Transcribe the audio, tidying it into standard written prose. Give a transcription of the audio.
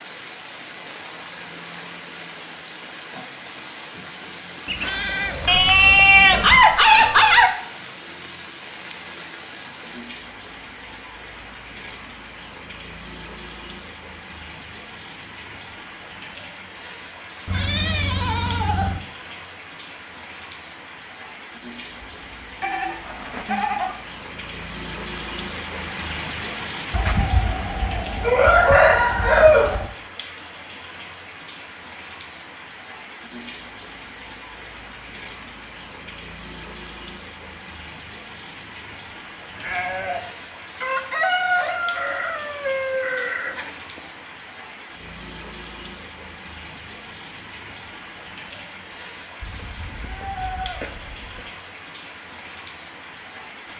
(no speech)